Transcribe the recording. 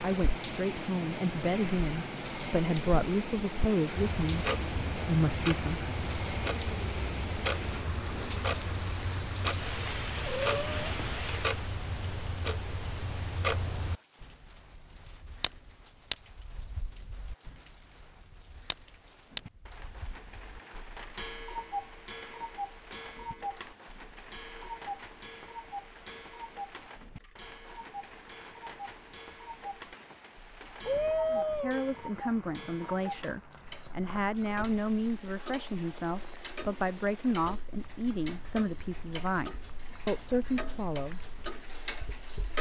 I went straight home and to bed again, but had brought little repose with me. I must do something. Perilous encumbrance on the glacier, and had now no means of refreshing himself but by breaking off and eating some of the pieces of ice. Felt certain to follow.